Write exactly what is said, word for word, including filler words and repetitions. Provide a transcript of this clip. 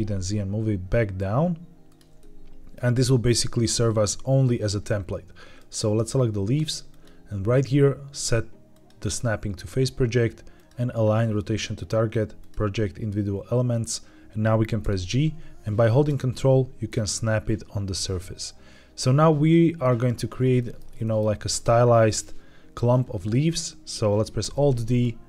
and Z and move it back down. And this will basically serve us only as a template. So let's select the leaves and right here set the snapping to face project and align rotation to target project individual elements. And now we can press G, and by holding Control you can snap it on the surface. So now we are going to create, you know, like a stylized clump of leaves. So let's press Alt D